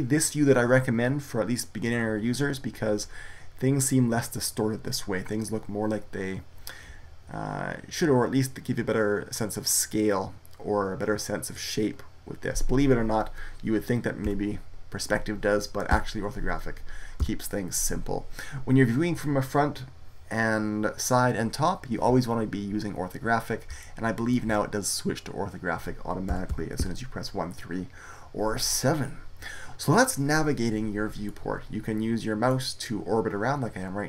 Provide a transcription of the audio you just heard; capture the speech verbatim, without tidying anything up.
this view that I recommend for at least beginner users, because things seem less distorted this way. Things look more like they uh, should, or at least give you a better sense of scale or a better sense of shape with this. Believe it or not, you would think that maybe perspective does, but actually orthographic keeps things simple. When you're viewing from a front and side and top, you always want to be using orthographic, and I believe now it does switch to orthographic automatically as soon as you press one, three, or seven. So that's navigating your viewport. You can use your mouse to orbit around like I am right